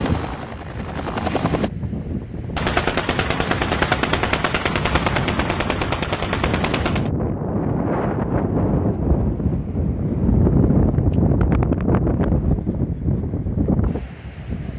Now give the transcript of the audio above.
(no speech)